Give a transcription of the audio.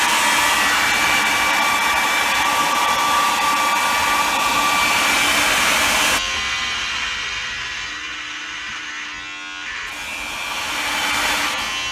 (no speech)